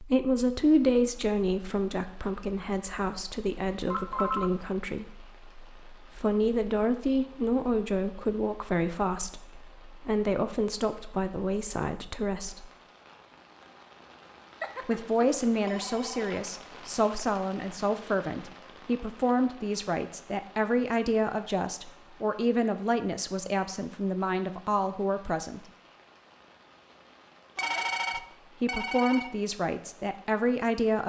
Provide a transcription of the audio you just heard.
It was a 2-days' journey from Jack Pumpkinhead's house to the edge of the Quadling country, for neither Dorothy nor Ojo could walk very fast, and they often stopped by the wayside to rest. With voice and manner so serious, so solemn, and so fervent, he performed these rites that every idea of jest or even of lightness was absent from the mind of all who were present. He performed these rites that every idea